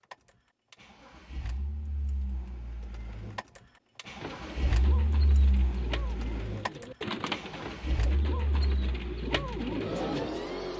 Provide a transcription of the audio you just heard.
(no speech)